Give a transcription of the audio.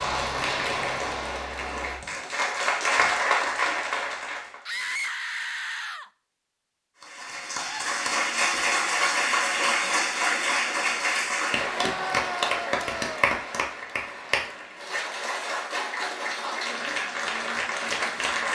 (no speech)